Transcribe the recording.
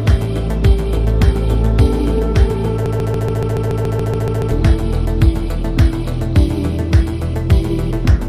(no speech)